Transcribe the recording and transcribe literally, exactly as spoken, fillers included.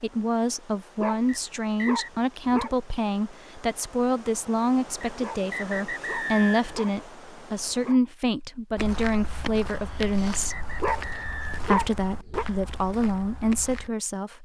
It was of one strange, unaccountable pang that spoiled this long-expected day for her, and left in it a certain faint but enduring flavor of bitterness. After that, she lived all alone and said to herself,